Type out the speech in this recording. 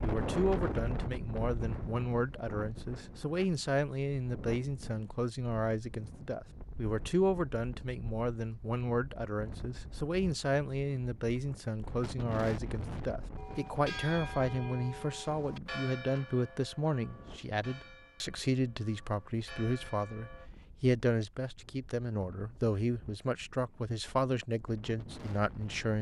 We were too overdone to make more than one-word utterances, so waiting silently in the blazing sun, closing our eyes against the dusk. We were too overdone to make more than one-word utterances, so waiting silently in the blazing sun, closing our eyes against the dusk. It quite terrified him when he first saw what you had done to it this morning, she added. Succeeded to these properties through his father. He had done his best to keep them in order, though he was much struck with his father's negligence in not ensuring